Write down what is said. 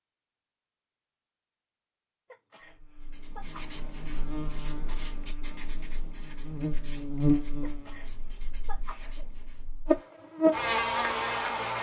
(no speech)